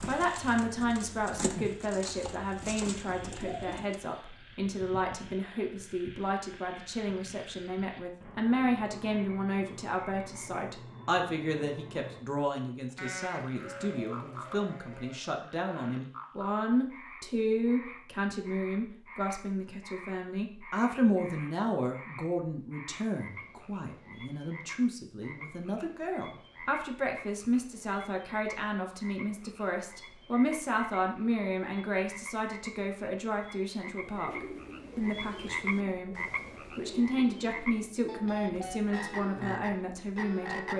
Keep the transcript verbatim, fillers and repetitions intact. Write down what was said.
By that time, the tiny sprouts of good fellowship that had vainly tried to poke their heads up into the light had been hopelessly blighted by the chilling reception they met with, and Mary had again been won over to Alberta's side. I figure that he kept drawing against his salary at the studio until the film company shut down on him. One, two, counted Miriam, grasping the kettle firmly. After more than an hour, Gordon returned, quietly and unobtrusively, with another girl. After breakfast, Mister Southard carried Anne off to meet Mister Forrest, while Miss Southard, Miriam and Grace decided to go for a drive through Central Park. In the package for Miriam, which contained a Japanese silk kimono similar to one of her own that her roommate had brought